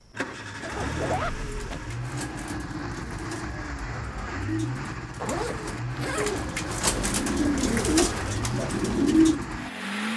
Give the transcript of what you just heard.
(no speech)